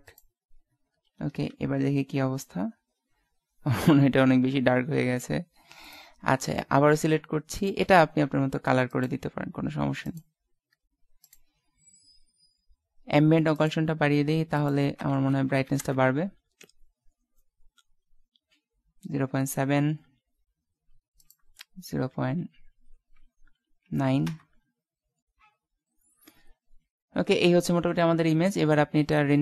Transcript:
ওকে, এবার দেখি কি অবস্থা। এটা অনেক বেশি ডার্ক হয়ে গেছে। আচ্ছা, আবারও সিলেক্ট করছি। এটা আপনি আপনার মতো কালার করে দিতে পারেন, কোনো সমস্যা নেই। অ্যাম্বিয়েন্ট অকালশনটা বাড়িয়ে দিই, তাহলে আমার মনে হয় ব্রাইটনেসটা বাড়বে। 0.7, 0.9। ওকে, এই হচ্ছে মোটামুটি আমাদের ইমেজ। এবার আপনি এটা